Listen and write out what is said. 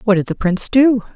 What did the prince do?